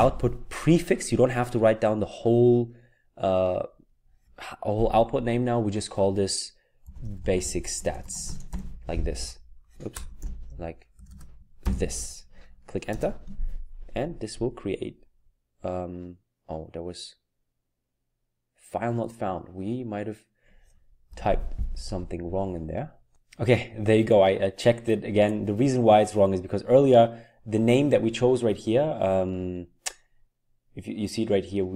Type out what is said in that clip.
output prefix. You don't have to write down the whole output name now. We just call this basic stats, like this. Oops, like this. Click enter, and this will create. Oh, there was file not found. We might have typed something wrong in there. Okay, there you go. I checked it again. The reason why it's wrong is because earlier the name that we chose right here, if you see it right here,